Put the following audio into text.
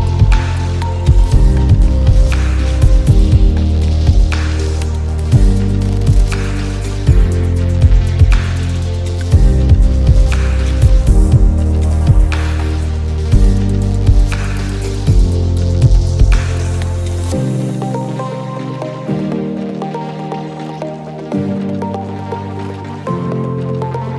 (no speech)